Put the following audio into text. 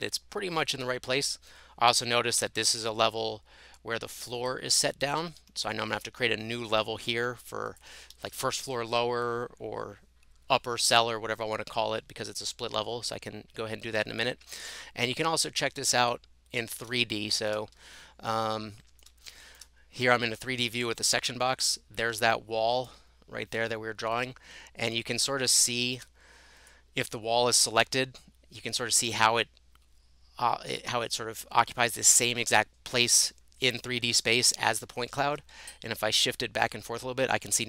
it's pretty much in the right place. Also notice that this is a level where the floor is set down. So I know I'm gonna have to create a new level here for like first floor lower or upper cellar, whatever I want to call it, because it's a split level. So I can go ahead and do that in a minute. And you can also check this out in 3D. So here I'm in a 3D view with the section box. There's that wall right there that we were drawing. And you can sort of see if the wall is selected, you can sort of see how it sort of occupies the same exact place in 3D space as the point cloud. And if I shift it back and forth a little bit, I can see